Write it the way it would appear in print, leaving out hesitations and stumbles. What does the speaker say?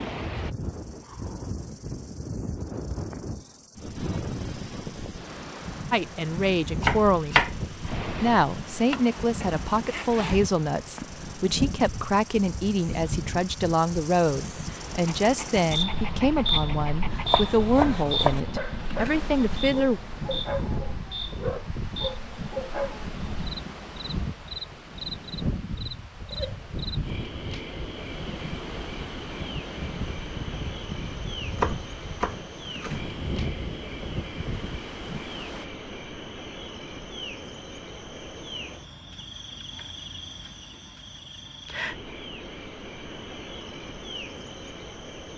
Fight and rage and quarreling. Now, St. Nicholas had a pocket full of hazelnuts, which he kept cracking and eating as he trudged along the road, and just then he came upon one with a wormhole in it. Everything the fiddler